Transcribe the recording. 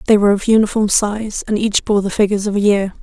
They were of uniform size, and each bore the figures of a year.